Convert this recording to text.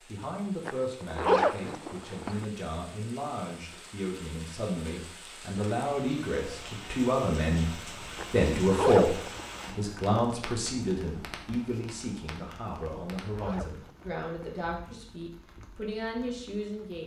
Behind the first man, the ink which had been in the jar enlarged the opening suddenly, and allowed egress to 2 other men, then to a 4th. His glance preceded him, eagerly seeking the harbour on the horizon. Ground at the doctor's feet, putting on his shoes and gaiters.